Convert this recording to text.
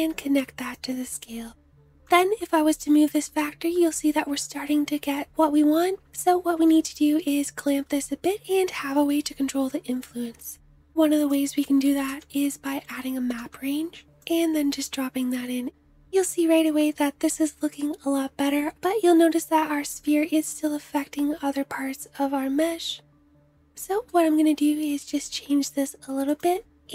and connect that to the scale. Then if I was to move this factor, you'll see that we're starting to get what we want. So what we need to do is clamp this a bit and have a way to control the influence. One of the ways we can do that is by adding a map range and then just dropping that in. You'll see right away that this is looking a lot better, but you'll notice that our sphere is still affecting other parts of our mesh. So what I'm going to do is just change this a little bit